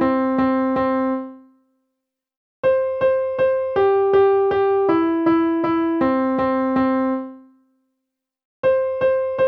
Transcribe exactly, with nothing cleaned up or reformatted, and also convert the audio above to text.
(no speech)